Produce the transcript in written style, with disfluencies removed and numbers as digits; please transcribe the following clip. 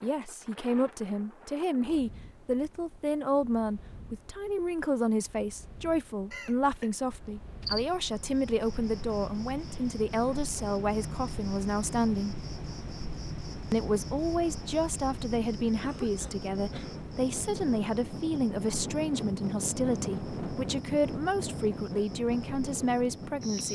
Yes, he came up to him. To him, he, the little thin old man, with tiny wrinkles on his face, joyful and laughing softly. Alyosha timidly opened the door and went into the elder's cell where his coffin was now standing. And it was always just after they had been happiest together, they suddenly had a feeling of estrangement and hostility, which occurred most frequently during Countess Mary's pregnancy.